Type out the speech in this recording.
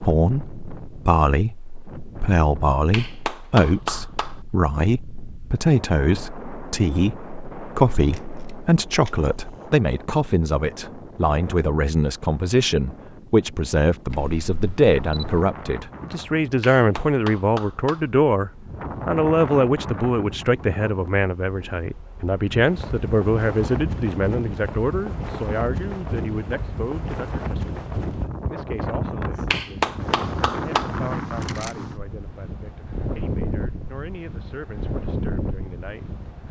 corn, barley, plough barley, oats, rye, potatoes, tea, coffee, and chocolate. They made coffins of it, lined with a resinous composition, which preserved the bodies of the dead uncorrupted. He just raised his arm and pointed the revolver toward the door, on a level at which the bullet would strike the head of a man of average height. Can that be chance that de Bourboule had visited these men in exact order? So I argued that he would next go to Dr. Custer. In this case also, they found bodies to identify the victim. Any maid nor any of the servants were disturbed during the night.